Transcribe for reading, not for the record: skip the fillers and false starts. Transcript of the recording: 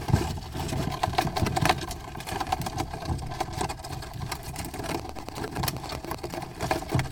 (no speech)